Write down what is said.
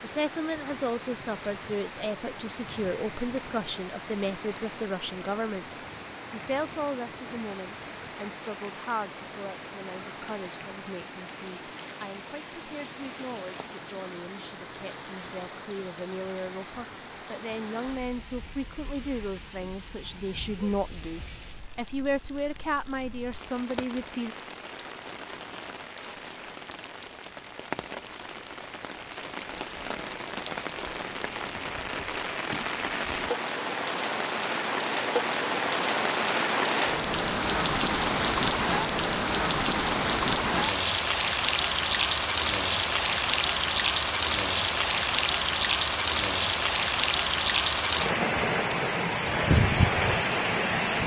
The settlement has also suffered through its effort to secure open discussion of the methods of the Russian government. He felt all this at the moment and struggled hard to collect an amount of courage that would make him free. I am quite prepared to acknowledge that John Ames should have kept himself clear of Amelia Roper, but then young men so frequently do those things which they should not do. If you were to wear a cap, my dear, somebody would see...